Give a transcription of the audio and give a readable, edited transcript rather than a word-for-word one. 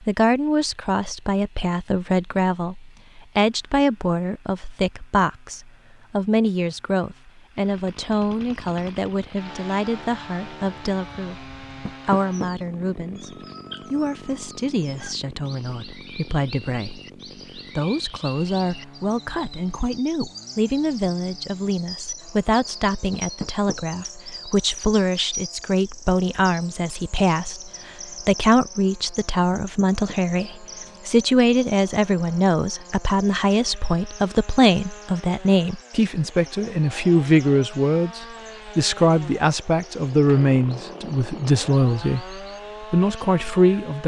The garden was crossed by a path of red gravel, edged by a border of thick box, of many years' growth, and of a tone and color that would have delighted the heart of Delacroix, our modern Rubens. "You are fastidious, Chateau Renaud," replied Debray. "Those clothes are well cut and quite new." Leaving the village of Linas, without stopping at the telegraph, which flourished its great bony arms as he passed, the Count reached the Tower of Montlhéry, situated, as everyone knows, upon the highest point of the plain of that name. Chief Inspector, in a few vigorous words, described the aspect of the remains with disloyalty, but not quite free of